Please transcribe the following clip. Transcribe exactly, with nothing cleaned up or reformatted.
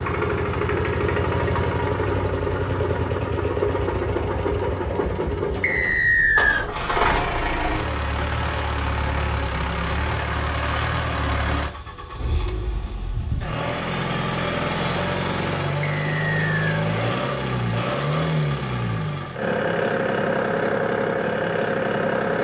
(no speech)